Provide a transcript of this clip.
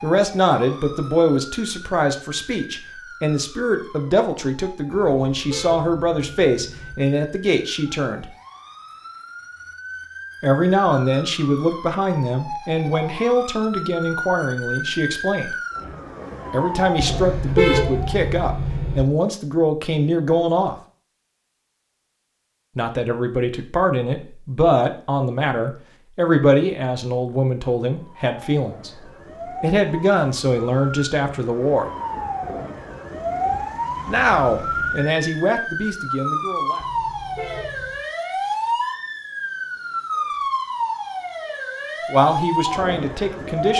The rest nodded, but the boy was too surprised for speech, and the spirit of deviltry took the girl when she saw her brother's face, and at the gate she turned. Every now and then she would look behind them, and when Hale turned again inquiringly, she explained. Every time he struck, the beast would kick up, and once the girl came near going off. Not that everybody took part in it, but, on the matter, everybody, as an old woman told him, had feelings. It had begun, so he learned, just after the war. Now! And as he whacked the beast again, the girl laughed. While he was trying to take the condition